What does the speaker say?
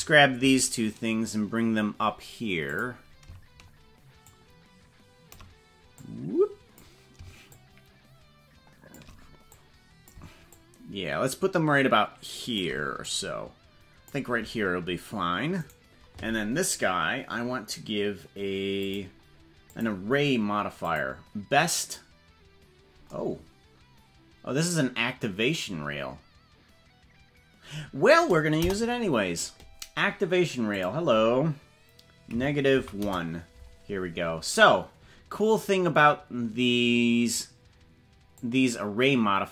Let's grab these two things and bring them up here. Whoop. Yeah, let's put them right about here or so. I think right here will be fine. And then this guy, I want to give an array modifier. Best... Oh, this is an activation rail. Well, we're going to use it anyways. Activation rail, hello. -1. Here we go. So, cool thing about these array modifiers.